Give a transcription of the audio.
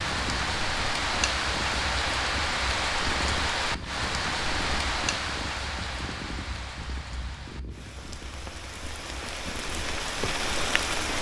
(no speech)